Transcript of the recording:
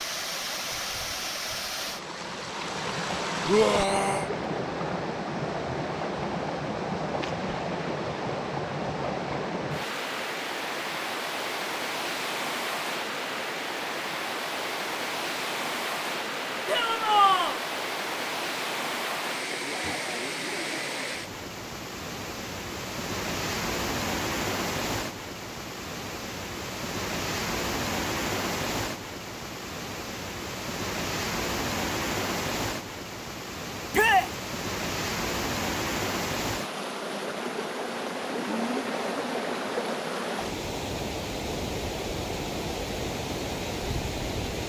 (no speech)